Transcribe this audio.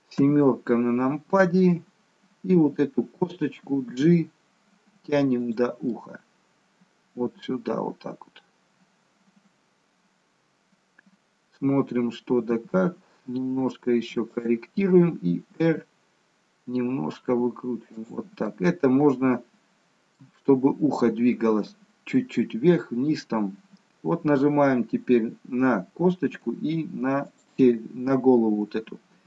Семерка на нампаде. И вот эту косточку G тянем до уха. Вот сюда, вот так вот. Смотрим, что да как. Немножко еще корректируем. И R немножко выкрутим. Вот так. Это можно, чтобы ухо двигалось чуть-чуть вверх, вниз там. Вот нажимаем теперь на косточку и на голову вот эту.